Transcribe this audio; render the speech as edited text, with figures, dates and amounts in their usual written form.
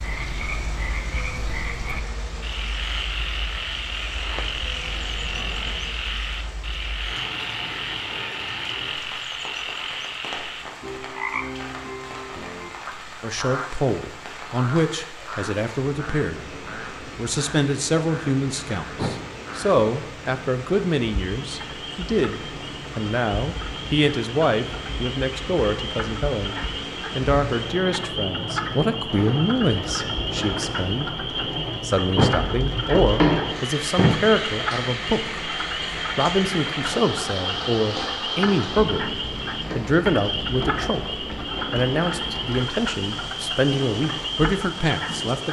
A sharp pole, on which, as it afterwards appeared, were suspended several human scalps. So, after a good many years, he did, and now he and his wife live next door to Cousin Helen, and are her dearest friends. What a queer noise, she exclaimed, suddenly stopping, or as if some character out of a book, Robinson Crusoe said, or Amy Herbert, had driven up with a trunk and announced the intention of spending a week. Where different paths left the